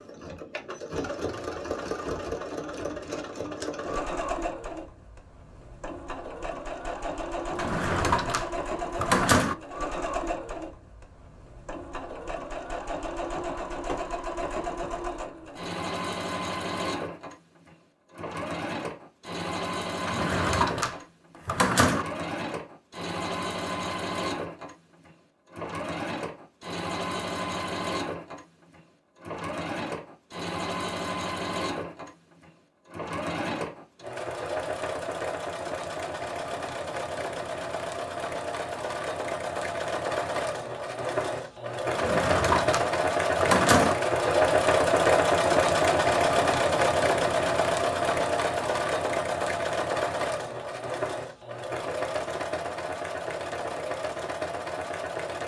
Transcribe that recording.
(no speech)